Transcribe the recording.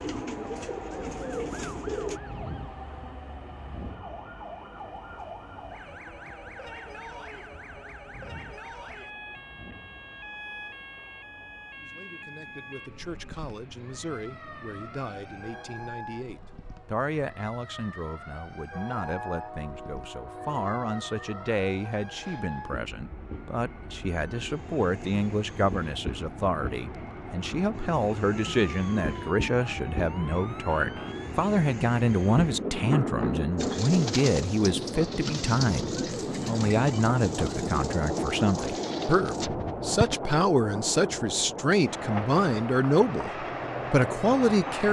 Connected with the Church College in Missouri, where he died in 1898. Darya Alexandrovna would not have let things go so far on such a day had she been present, but she had to support the English governess's authority, and she upheld her decision that Grisha should have no tort. Father had got into one of his tantrums, and when he did, he was fit to be tied. Only I'd not have took the contract for something. Such power and such restraint combined are noble, but a quality